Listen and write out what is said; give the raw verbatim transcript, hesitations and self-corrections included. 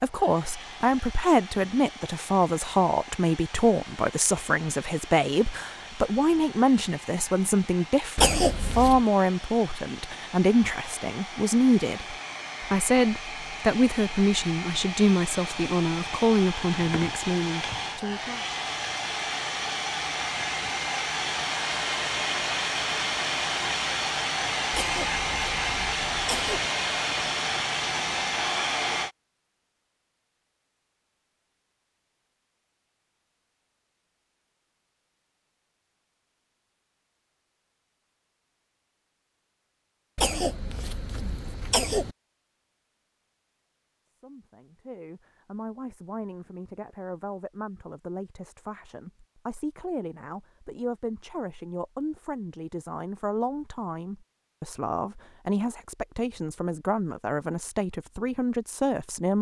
Of course, I am prepared to admit that a father's heart may be torn by the sufferings of his babe, but why make mention of this when something different, far more important and interesting, was needed? I said that with her permission I should do myself the honour of calling upon her the next morning to reply. Something, too, and my wife's whining for me to get her a velvet mantle of the latest fashion. I see clearly now that you have been cherishing your unfriendly design for a long time. A Slav, and he has expectations from his grandmother of an estate of three hundred serfs near